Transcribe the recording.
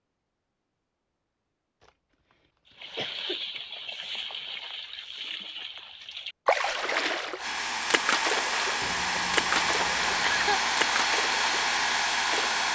(no speech)